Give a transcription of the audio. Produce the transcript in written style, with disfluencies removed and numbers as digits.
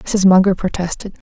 Mrs. Munger protested.